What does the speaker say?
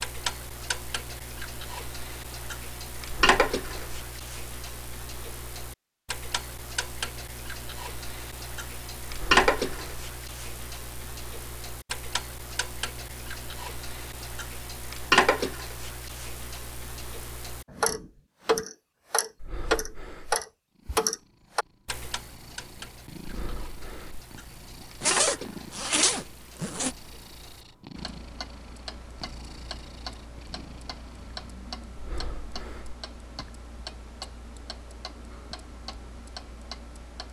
(no speech)